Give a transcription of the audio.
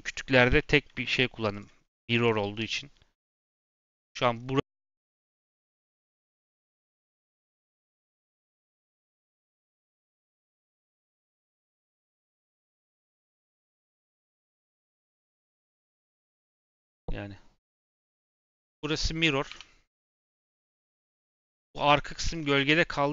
Küçüklerde tek bir şey kullandım. Mirror olduğu için. Şu an burası yani burası mirror. Bu arka kısım gölgede kaldı.